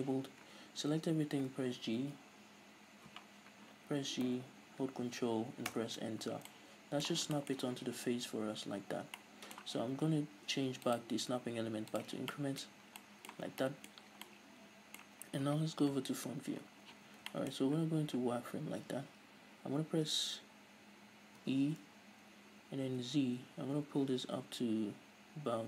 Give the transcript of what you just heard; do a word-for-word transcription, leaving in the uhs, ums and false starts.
enabled. Select everything, press G, press G, hold Control and press enter. That's just snap it onto the face for us like that. So I'm going to change back the snapping element back to increment like that. And now let's go over to front view. Alright, so we're going to wireframe like that. I'm going to press E and then Z. I'm going to pull this up to about